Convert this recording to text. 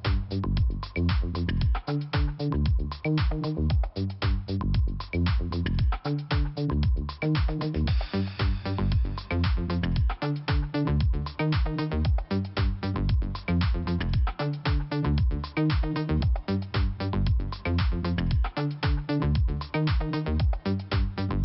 (no speech)